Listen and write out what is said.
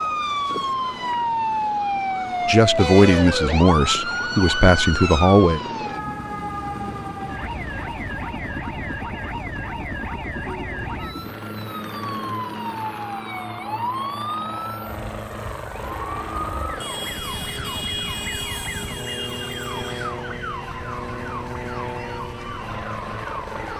just avoiding Mrs. Morse, who was passing through the hallway.